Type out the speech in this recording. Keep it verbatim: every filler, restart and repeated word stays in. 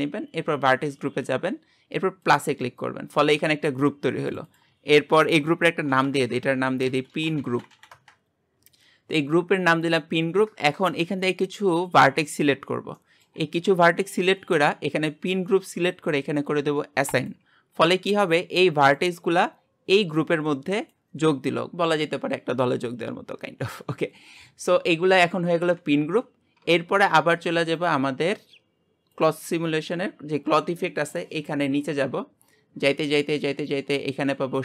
নেবেন, এরপর ভার্টেক্স গ্রুপে যাবেন, এরপর প্লাসে ক্লিক করবেন, ফলে এখানে একটা গ্রুপ তৈরি হলো। এরপর এই গ্রুপের একটা নাম দিয়ে দিই, এটার নাম দিয়ে দিই পিন গ্রুপ। তো এই গ্রুপের নাম দিলাম পিন গ্রুপ। এখন এখান থেকে কিছু ভার্টেক্স সিলেক্ট করব। এই কিছু ভার্টেক্স সিলেক্ট করে এখানে পিন গ্রুপ সিলেক্ট করে এখানে করে দেবো অ্যাসাইন, ফলে কি হবে এই ভার্টেক্সগুলা এই গ্রুপের মধ্যে যোগ দিল, বলা যেতে পারে একটা দলে যোগ দেওয়ার মতো কাইন্ড অফ। ওকে, সো এইগুলো এখন হয়ে গেল পিন গ্রুপ। এরপরে আবার চলে যাব আমাদের ক্লথ সিমুলেশনের যে ক্লথ ইফেক্ট আছে, এখানে নিচে যাব, যাইতে যাইতে যাইতে যাইতে এখানে পাবো